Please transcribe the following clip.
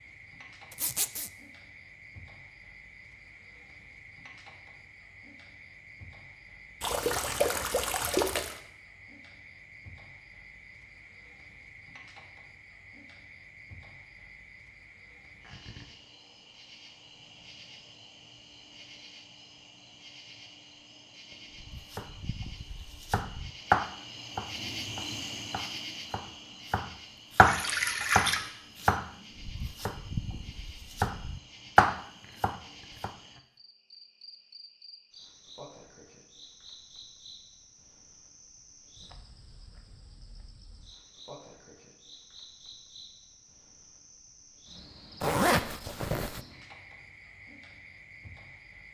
(no speech)